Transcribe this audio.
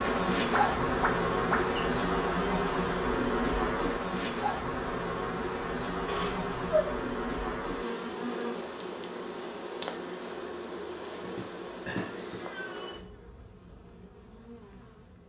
(no speech)